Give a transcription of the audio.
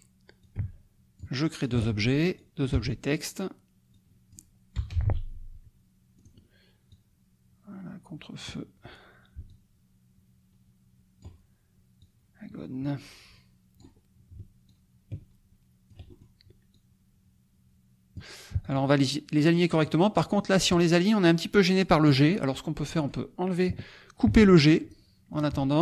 Je crée deux objets texte. Voilà, contre-feu. Agon. Alors on va les aligner correctement. Par contre là, si on les aligne, on est un petit peu gêné par le G. Alors ce qu'on peut faire, on peut couper le G en attendant.